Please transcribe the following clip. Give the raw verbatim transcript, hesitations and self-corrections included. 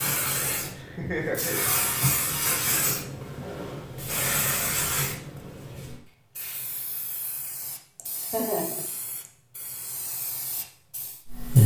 (no speech)